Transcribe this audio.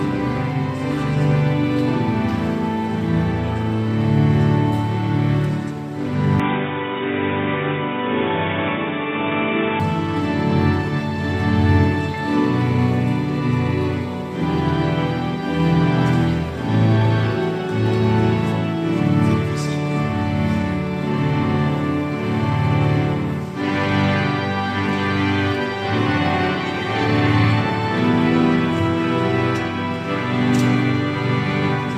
(no speech)